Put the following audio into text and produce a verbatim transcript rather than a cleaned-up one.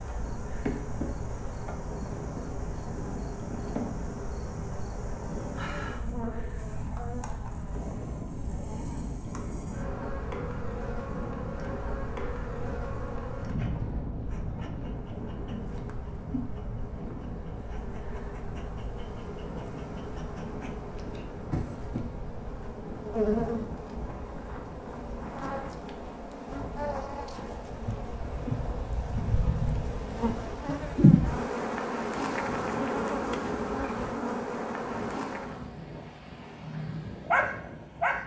(no speech)